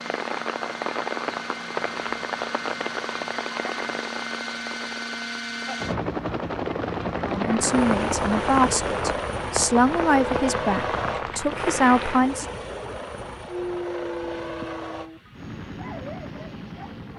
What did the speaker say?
Meat in a basket, slung them over his back, took his alpines